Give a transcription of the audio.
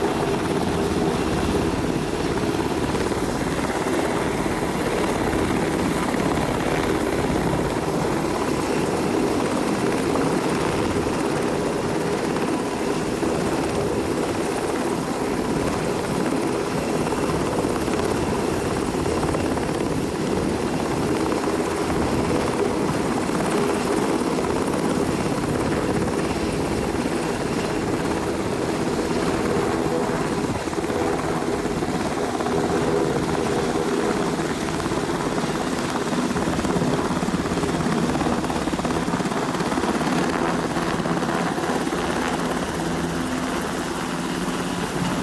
(no speech)